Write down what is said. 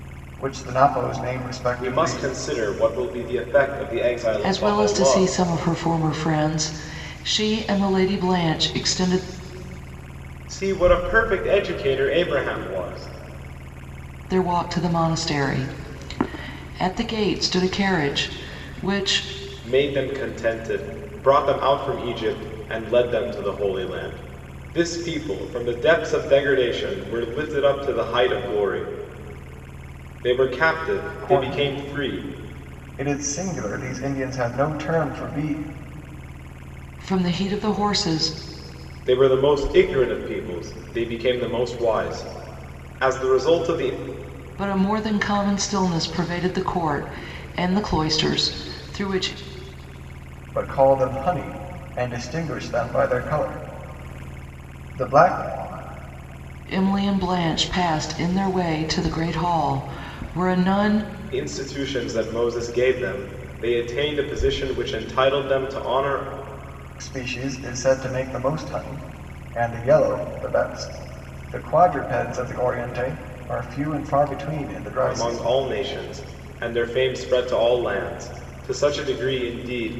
which the Nafos name respectively. We must consider what will be the effect of the exile as well as to see some of her former friends. She and the Lady Blanche extended... See what a perfect educator Abraham was. Their walk to the monastery. At the gate stood a carriage, which... made them contented, brought them out from Egypt, and led them to the Holy Land. This people, from the depths of degradation, were lifted up to the height of glory. They were captive, they became free. It is singular, these Indians have no term for beef. From the heat of the horses. They were the most ignorant of peoples, they became the most wise. As the result of the... But a more than common stillness pervaded the court and the cloisters, through which... But call them honey, and distinguish them by their color. The black one. Emily and Blanche passed in their way to the great hall, where a nun... The institutions that Moses gave them, they attained a position which entitled them to honor... Species is said to make the most honey, and the yellow the best. The quadrupeds of the Oriente are few and far between in the dry season. Among all nations, and their fame spread to all lands, to such a degree indeed